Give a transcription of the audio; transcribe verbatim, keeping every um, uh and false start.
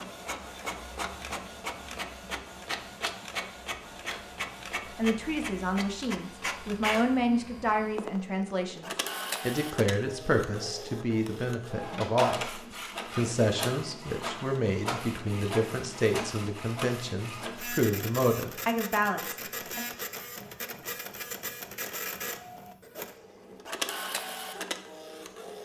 and the treatises on the machines, with my own manuscript diaries and translations. It declared its purpose to be the benefit of all. Concessions which were made between the different states of the convention proved the motive. I give balance.